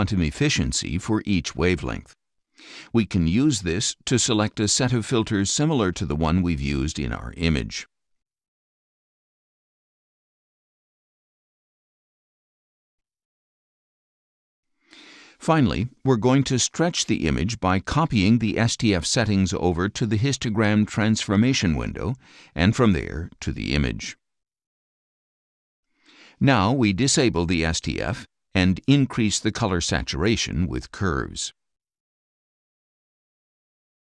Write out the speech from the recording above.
quantum efficiency for each wavelength. We can use this to select a set of filters similar to the one we've used in our image. Finally, we're going to stretch the image by copying the STF settings over to the histogram transformation window, and from there to the image. Now we disable the STF and increase the color saturation with curves.